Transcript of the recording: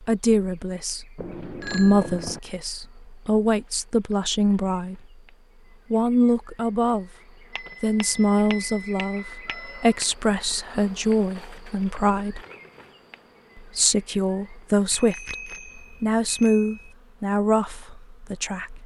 A dearer bliss, a mother's kiss, awaits the blushing bride. One look above, then smiles of love express her joy and pride. Secure, though swift, now smooth, now rough the track,